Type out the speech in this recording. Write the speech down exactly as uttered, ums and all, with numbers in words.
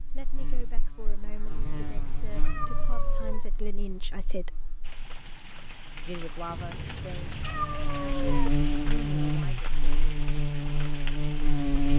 Let me go back for a moment, Mister Dexter, to past times at Gleninch, I said. Getting a guava, strange. She is screaming a wine whisper.